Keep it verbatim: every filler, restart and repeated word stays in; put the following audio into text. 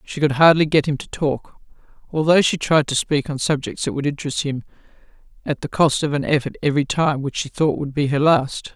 She could hardly get him to talk, although she tried to speak on subjects that would interest him at the cost of an effort every time which she thought would be her last.